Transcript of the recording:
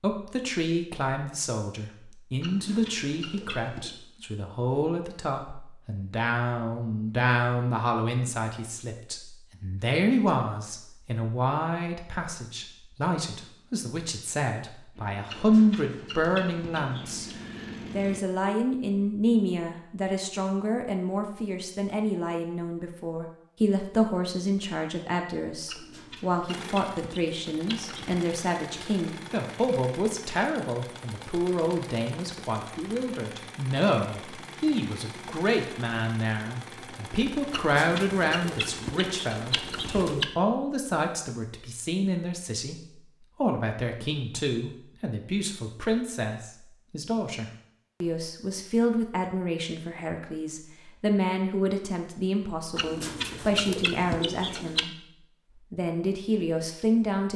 Up the tree climbed the soldier. Into the tree he crept, through the hole at the top, and down, down the hollow inside he slipped. And there he was, in a wide passage, lighted, as the witch had said, by 100 burning lamps. There is a lion in Nemea that is stronger and more fierce than any lion known before. He left the horses in charge of Abderus, while he fought the Thracians and their savage king. The hubbub was terrible, and the poor old dame was quite bewildered. No, he was a great man now, and people crowded round this rich fellow, told him all the sights that were to be seen in their city, all about their king too, and the beautiful princess, his daughter. Arceus was filled with admiration for Heracles, the man who would attempt the impossible by shooting arrows at him. Then did Helios fling down to